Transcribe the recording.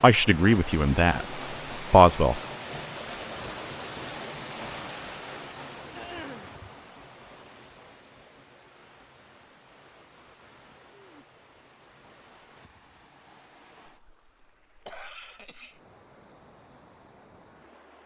I should agree with you in that. Boswell.